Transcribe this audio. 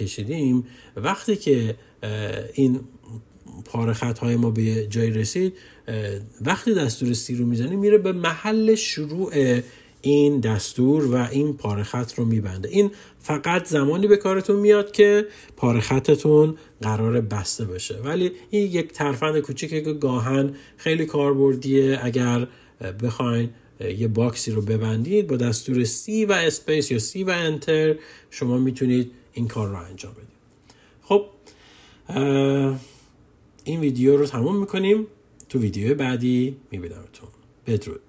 کشیدیم، وقتی که این پاره خطهای ما به جای رسید، وقتی دستور C رو میزنیم میره به محل شروع این دستور و این پاره خط رو میبنده. این فقط زمانی به کارتون میاد که پاره خطتون قرار بسته بشه، ولی این یک ترفند کوچیکه که گاهن خیلی کاربردیه. اگر بخواین یه باکسی رو ببندید با دستور C و اسپیس یا C و انتر شما میتونید این کار رو انجام بدید. خب این ویدیو رو تموم میکنیم، تو ویدیو بعدی میبینمتون. بدرود.